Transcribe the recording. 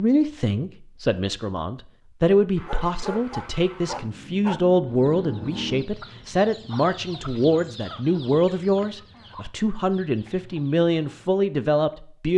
"Really think," said Miss Gramont, "that it would be possible to take this confused old world and reshape it, set it marching towards that new world of yours, of 250 million fully developed,